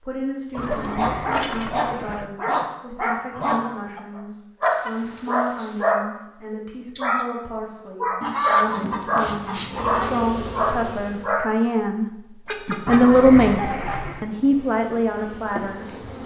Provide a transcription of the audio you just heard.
Put in a stew pan, melted butter, with perfect sized mushrooms, 1 small onion, and a teaspoonful of parsley, salt, pepper, cayenne, and a little mace, and heap lightly on a platter.